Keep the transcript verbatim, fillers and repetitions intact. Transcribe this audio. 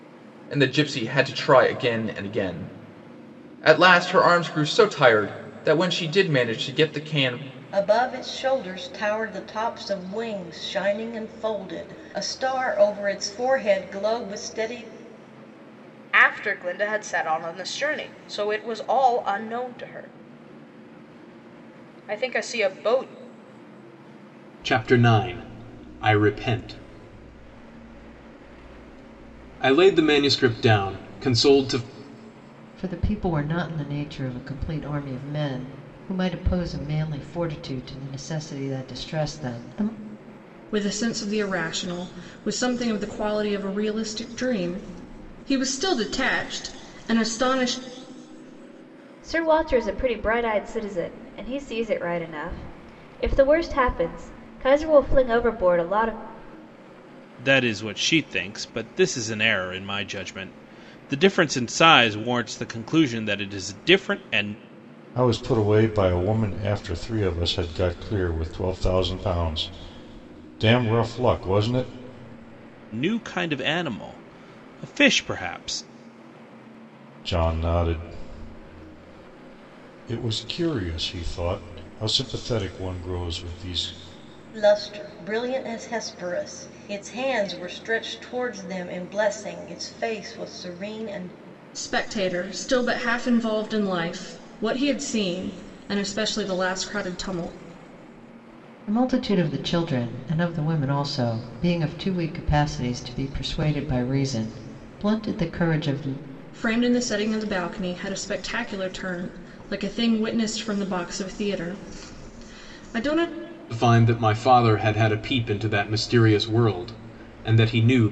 and the gypsy had to try again and again. At last her arms grew so tired that when she did manage to get the can, above its shoulders towered the tops of wings, shining and folded. A star over its forehead glowed with steady. After Glinda had set out on this journey, so it was all unknown to her. I think I see a boat. Chapter nine. I Repent. I laid the manuscript down, consoled to... For the people were not in the nature of a complete army of men, who might oppose a manly fortitude to the necessity that distressed them. With a sense of the irrational, with something of the quality of a realistic dream, he was still detached and astonished. Sir Walter is a pretty bright-eyed citizen, and he sees it right enough. If the worst happens, Kaiser will fling overboard a lot of... That is what she thinks, but this is an error in my judgment. The difference in size warrants the conclusion that it is different and... I was put away by a woman after three of us had got clear with twelve thousand pounds. Damn rough luck, wasn't it? New kind of animal. A fish, perhaps. John nodded. It was curious, he thought, how sympathetic one grows with these... Luster, brilliant as Hesperus. Its hands were stretched towards them in blessing. Its face was serene and... Spectator, still but half involved in life, what he had seen, and especially the last crowded tumult. The multitude of the children, and of the women also, being of too weak capacities to be persuaded by reason, blunted the courage of the... Framed in the setting of the balcony had a spectacular turn, like a thing witnessed from the box of a theater. I don't... find that my father had had a peep into that mysterious world, and that he knew